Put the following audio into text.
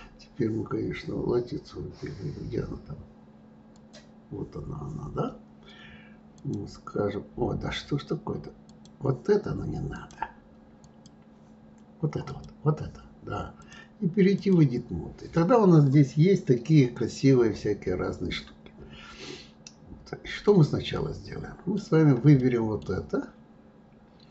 Теперь мы, конечно, латицу переведем. Где она там? Вот она, да? Мы скажем, о, да что ж такое-то? Вот это оно не надо. Вот это, да. И перейти в Edit Mode. И тогда у нас здесь есть такие красивые всякие разные штуки. Что мы сначала сделаем? Мы с вами выберем вот это.